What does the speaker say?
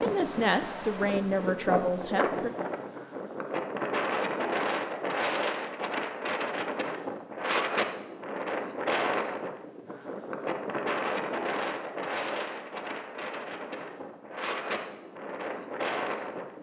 In this nest, the rain never troubles him.